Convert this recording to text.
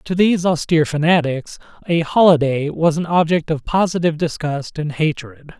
To these austere fanatics, a holiday was an object of positive disgust and hatred.